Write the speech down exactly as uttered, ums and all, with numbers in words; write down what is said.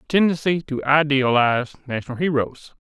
tendency to idealize national heroes.